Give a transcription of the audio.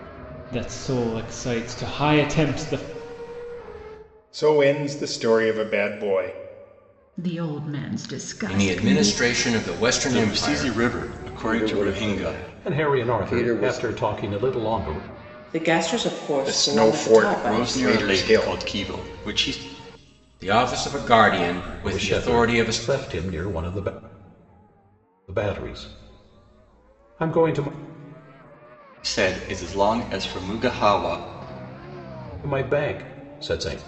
That soul excites to high attempts the... So ends the story of a bad boy. The old man's disgust. In the administration of the Western Empire. The Rusizi River, according to Rohingya. And Harry and Arthur, after talking a little longer. The Gasters, of course, the snow fort rose near a lake called Kivo, which he's... The office of a guardian with the authority of a... left him near one of the batteries. I'm going to... Said is as long as from Mugahawa. My bag, said Zane.